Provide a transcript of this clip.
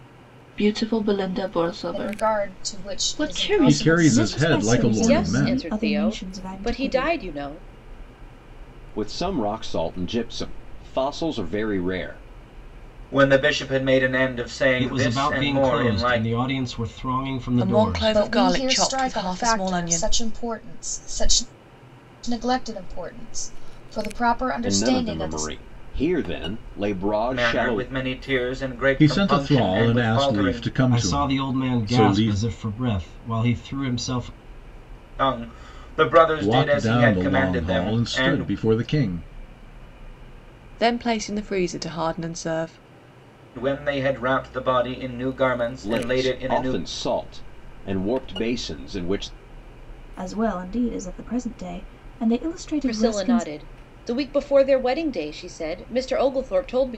Beautiful Belinda Borlsover. In regard to which what curious he carries his head like a lord of men. Answered Theo, but he died, you know. With some rock salt and gypsum, fossils are very rare. When the bishop had made an end of saying it was this about and being more closed, and the audience were thronging from the doors. Clove of garlic chopped with half a small onion. Such importance, such neglected importance, for the proper understanding of the Here, then, lay broad shadow with many tears and great. He sent a thrall and asked Leif to come to him. I saw the old man gasp as if for breath, while he threw himself. The brothers did as he had commanded them, and stood before the king. Then place in the freezer to harden and serve. When they had wrapped the body in new garments and laid it in a new salt, and warped basins in which, as well indeed as of the present day, and they illustrated. Priscilla nodded. The week before their wedding day, she said, Mr. Oglethorpe told me